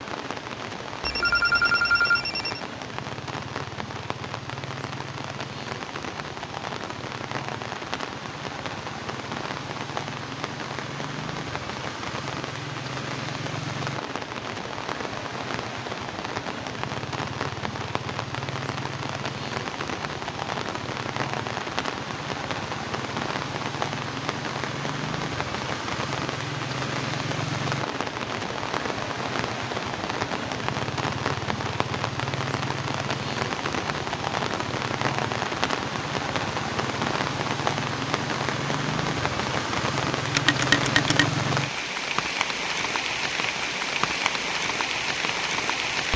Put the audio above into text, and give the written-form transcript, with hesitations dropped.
(no speech)